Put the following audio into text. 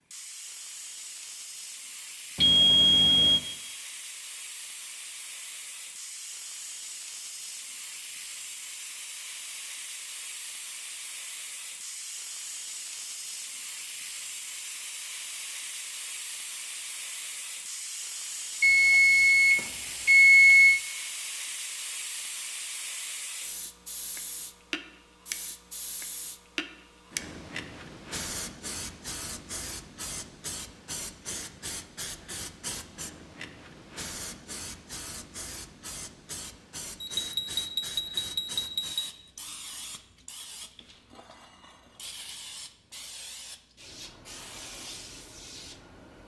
(no speech)